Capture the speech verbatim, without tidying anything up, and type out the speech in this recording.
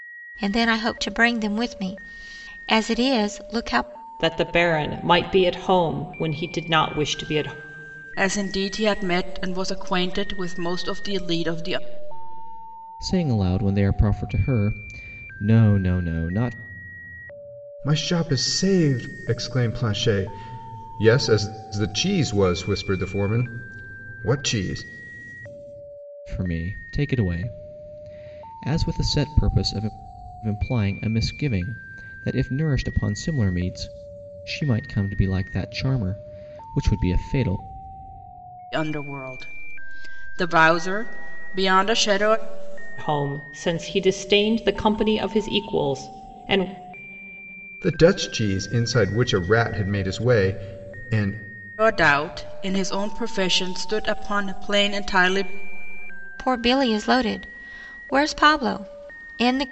and then I hope to bring them with me. As it is, look how that the Baron might be at home when he did not wish to be at home. As indeed he had met and was acquainted with most of the elite of the... Saying aloud when they are proffered to her, "No, no, no, not..." "My shop is saved!" exclaimed Planchet. "Yes, as the cheese was," whispered the foreman. "What cheese?" "For me. Take it away." As with the set purpose of implying a misgiving that if nourished upon similar meats, she might come to be like that charmer, which would be a fatal underworld. The Wowzer, beyond a shadow at home, since he disdained the company of his equals, and the Dutch cheese, inside which a rat had made his way, and no doubt in his own profession stood upon a plane entirely... Poor Billy is loaded. Where's Pablo? In the